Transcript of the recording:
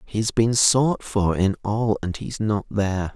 He's been sought for in all, and he's not there.